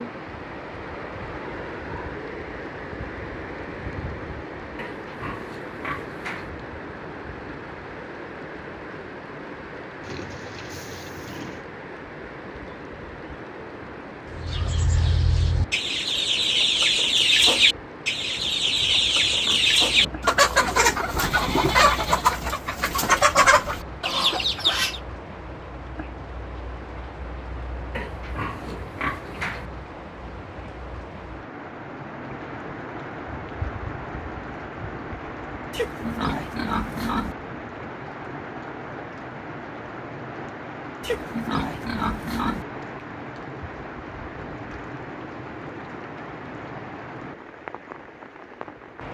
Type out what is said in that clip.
(no speech)